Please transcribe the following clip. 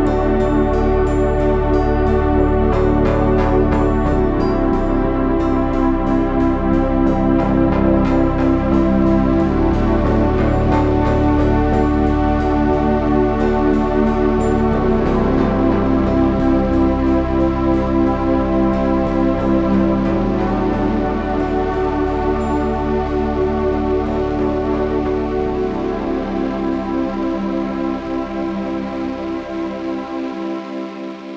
(no speech)